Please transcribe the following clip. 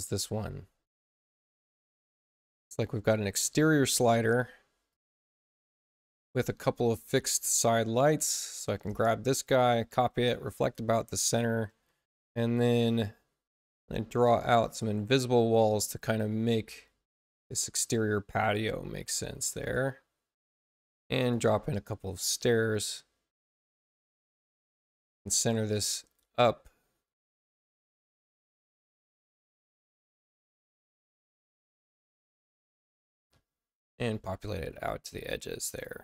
is this one. It's like we've got an exterior slider with a couple of fixed side lights. So I can grab this guy, copy it, reflect about the center, and then draw out some invisible walls to kind of make this exterior patio make sense there. And drop in a couple of stairs and center this up. And populate it out to the edges there.